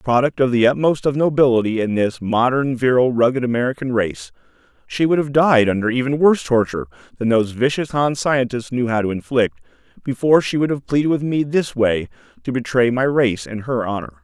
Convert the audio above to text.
product of the utmost of nobility in this modern, virile, rugged American race, she would have died under even worse torture than those vicious Han scientists knew how to inflict, before she would have pleaded with me this way to betray my race and her honor.